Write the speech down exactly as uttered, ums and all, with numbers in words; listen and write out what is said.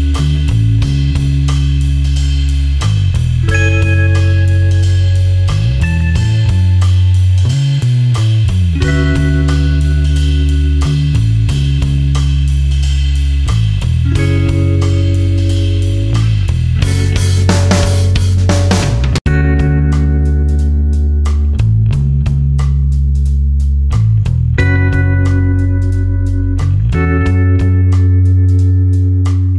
(no speech)